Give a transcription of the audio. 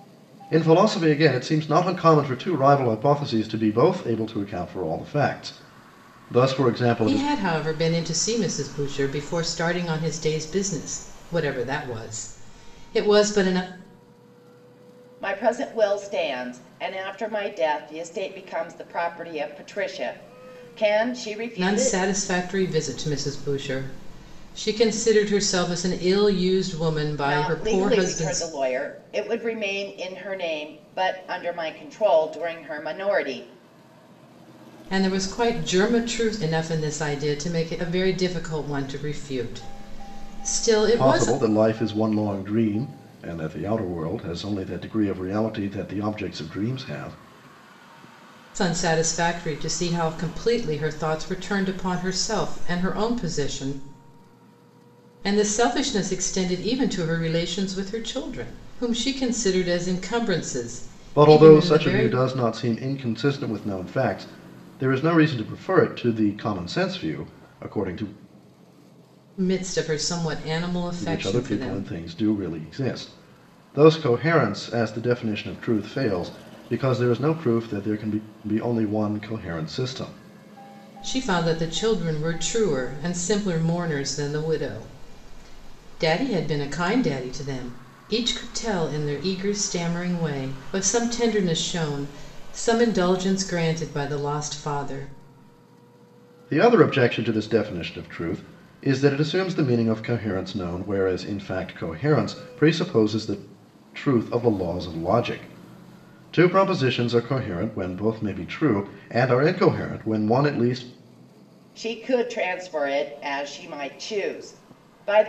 In philosophy, again, it seems not uncommon for two rival hypotheses to be both able to account for all the facts. Thus, for example... He had, however, been in to see Mrs. Boucher before starting on his day's business, whatever that was. It was but enough... My present will stands, and after my death the estate becomes the property of Patricia. Can she refuse it? An unsatisfactory visit to Mrs. Boucher. She considered herself as an ill-used woman by her poor husband's... returned the lawyer. It would remain in her name, but under my control during her minority. And there was quite German truth enough in this idea to make it a very difficult one to refute. Still, it was possible that life is one long dream, and that the outer world has only that degree of reality that the objects of dreams have. It's unsatisfactory to see how completely her thoughts were turned upon herself and her own position, and the selfishness extended even to her relations with her children, whom she considered as encumbrances. But although such a view does not seem inconsistent with known facts, there is no reason to prefer it to the common sense view, according to midst of her somewhat animal affection which other people and things do really exist. Thus coherence as the definition of truth fails, because there is no proof that there can be only one coherent system. She found that the children were truer and simpler mourners than the widow. Daddy had been a kind daddy to them. Each could tell in their eager, stammering way of some tenderness shown, some indulgence granted by the lost father. The other objection to this definition of truth is that it assumes the meaning of coherence known, whereas in fact coherence presupposes the truth of the laws of logic. Two propositions are coherent when both may be true, and are incoherent when one at least... She could transfer it as she might choose.